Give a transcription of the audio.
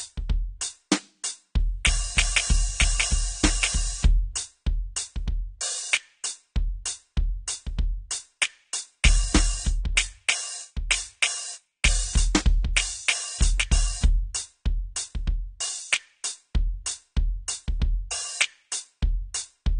(no speech)